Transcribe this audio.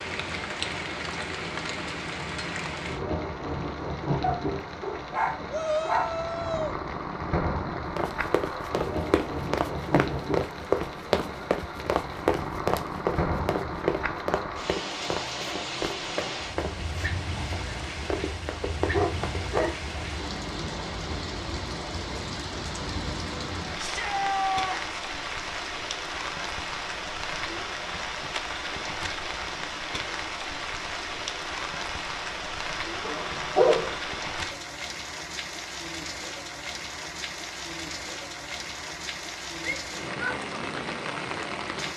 (no speech)